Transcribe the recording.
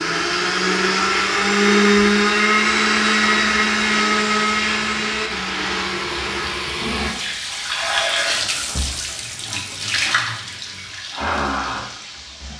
(no speech)